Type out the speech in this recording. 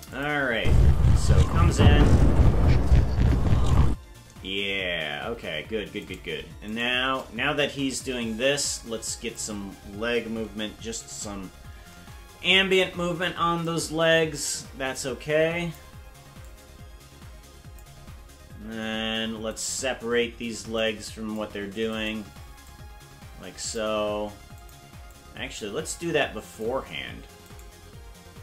Alright, so it comes in. Yeah, okay, good. And now that he's doing this, let's get some leg movement, just some ambient movement on those legs. That's okay. And then let's separate these legs from what they're doing, like so. Actually, let's do that beforehand.